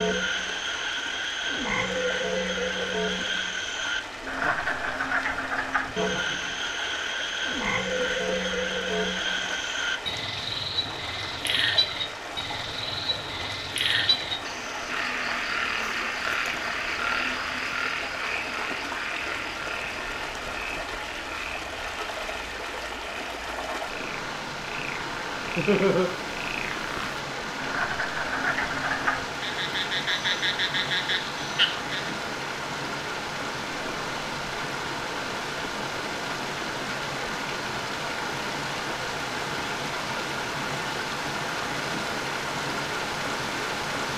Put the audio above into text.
(no speech)